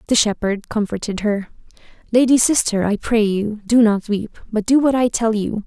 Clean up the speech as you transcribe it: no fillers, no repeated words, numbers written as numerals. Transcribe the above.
The shepherd comforted her. "Lady sister, I pray you, do not weep, but do what I tell you.